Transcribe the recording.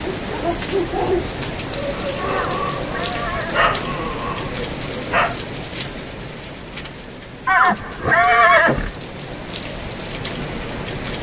(no speech)